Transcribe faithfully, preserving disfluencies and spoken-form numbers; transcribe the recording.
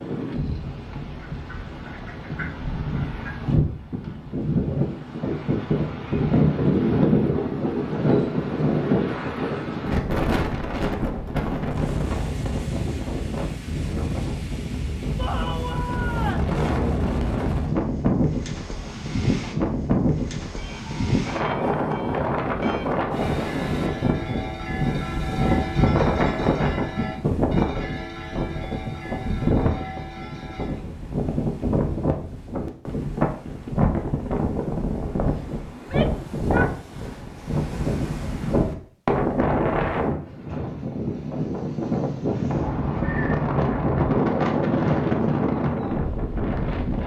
(no speech)